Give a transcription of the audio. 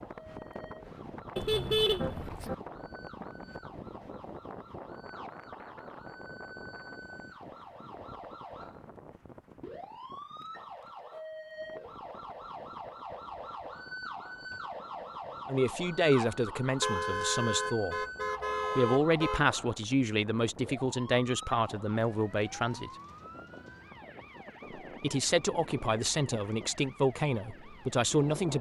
Only a few days after the commencement of the summer's thaw, we have already passed what is usually the most difficult and dangerous part of the Melville Bay Transit. It is said to occupy the centre of an extinct volcano, but I saw nothing to